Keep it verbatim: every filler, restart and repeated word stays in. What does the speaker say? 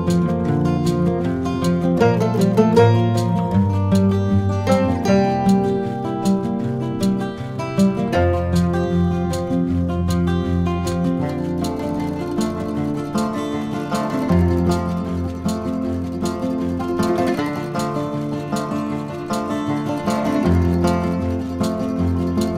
(no speech)